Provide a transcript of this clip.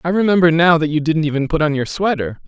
I remember now that you didn't even put on your sweater.